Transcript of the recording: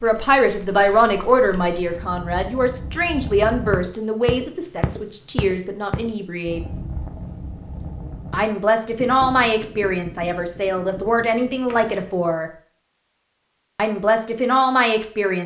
For a pirate of the Byronic order, my dear Conrad, you are strangely unversed in the ways of the sex which cheers but not inebriate. I'm blessed if in all my experience I ever sailed athwart anything like it afore.